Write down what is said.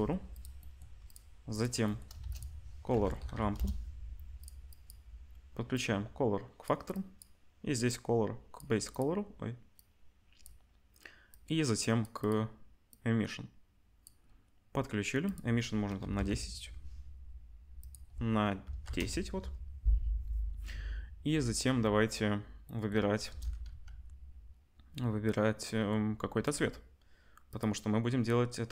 Затем Color рампу. Подключаем Color к фактору. И здесь Color к Base Color. И затем к Emission. Подключили. Emission можно там на 10. На 10 вот. И затем давайте выбирать какой-то цвет. Потому что мы будем делать